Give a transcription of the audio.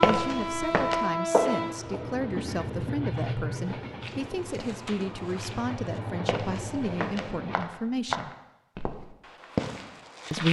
As you have several times since declared yourself the friend of that person, he thinks it his duty to respond to that friendship by sending you important information.